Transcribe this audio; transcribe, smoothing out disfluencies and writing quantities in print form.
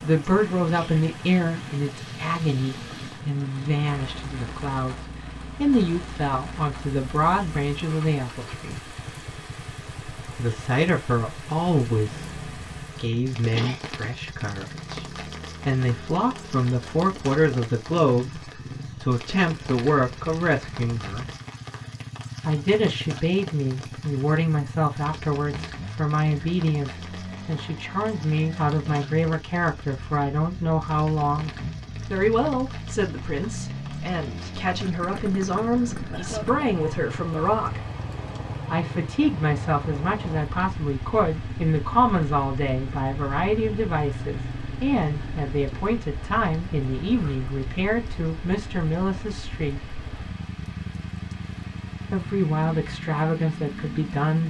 The bird rose up in the air in its agony and vanished into the clouds, and the youth fell onto the broad branches of the apple tree. The sight of her always gave men fresh courage, and they flocked from the 4 quarters of the globe to attempt the work of rescuing her. I did as she bade me, rewarding myself afterwards for my obedience, and she charmed me out of my braver character for I don't know how long. "Very well," said the prince, and, catching her up in his arms, he sprang with her from the rock. I fatigued myself as much as I possibly could in the commons all day by a variety of devices, and, at the appointed time in the evening, repaired to Mr. Millis's street. Every wild extravagance that could be done